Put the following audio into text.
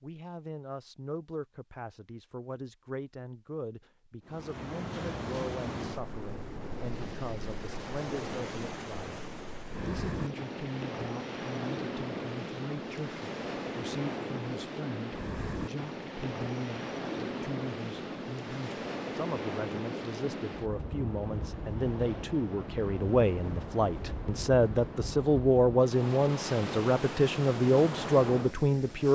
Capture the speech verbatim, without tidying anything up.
We have in us nobler capacities for what is great and good because of infinite woe and suffering, and because of the splendid ultimate triumph. This adventure came about from an undertaking very cheerful, received from his friend, Jacques Pébanier, of Two Rivers, New Brunswick. Some of the regiments resisted for a few moments, and then they too were carried away in the flight, and said that the Civil War was in one sense a repetition of the old struggle between the Puritans